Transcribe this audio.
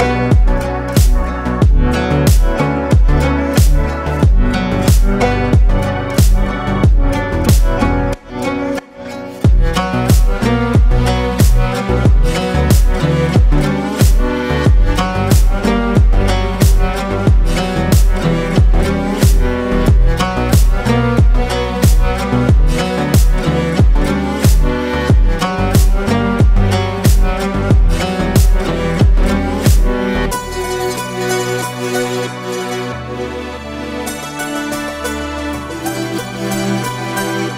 (no speech)